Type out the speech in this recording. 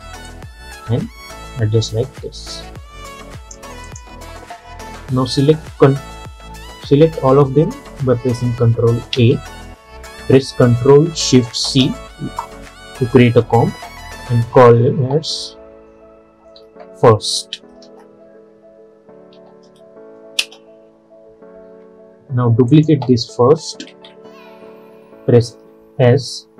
and adjust like this. Now select all of them by pressing Ctrl A. Press Ctrl Shift C to create a comp and call it as first. Now duplicate this first. Press S